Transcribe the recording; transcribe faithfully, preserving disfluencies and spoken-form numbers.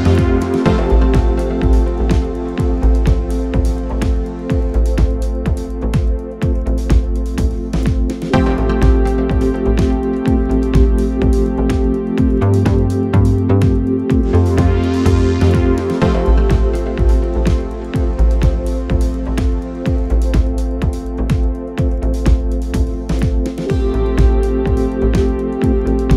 (no speech)